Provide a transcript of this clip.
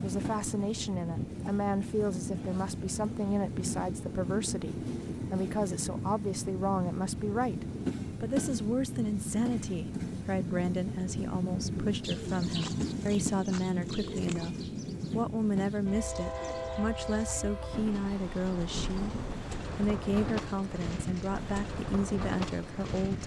There's a fascination in it. A man feels as if there must be something in it besides the perversity, and because it's so obviously wrong, it must be right. But this is worse than insanity, cried Brandon as he almost pushed her from him, for he saw the manner quickly enough. What woman ever missed it, much less so keen-eyed a girl as she? And it gave her confidence and brought back the easy banter of her old